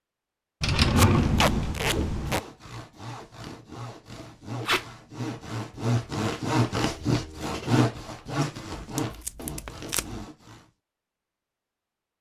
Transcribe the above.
(no speech)